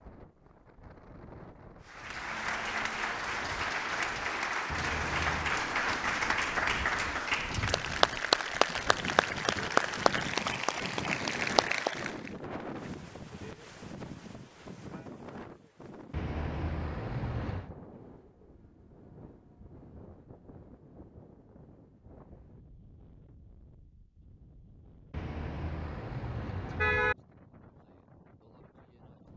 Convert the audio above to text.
(no speech)